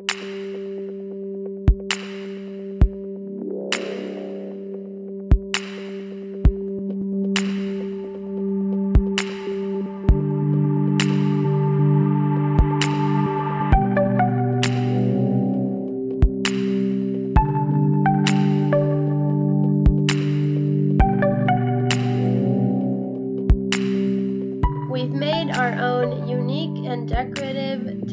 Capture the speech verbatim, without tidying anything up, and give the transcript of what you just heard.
We've made our own unique and decorative